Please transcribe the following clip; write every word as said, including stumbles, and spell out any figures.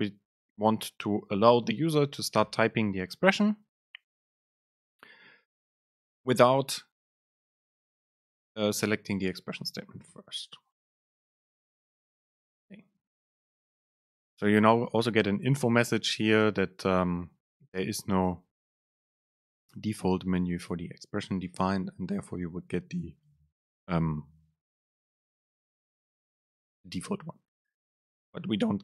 we want to allow the user to start typing the expression without uh, selecting the expression statement first. Okay. So you now also get an info message here that um, there is no default menu for the expression defined, and therefore you would get the um, default one. But we don't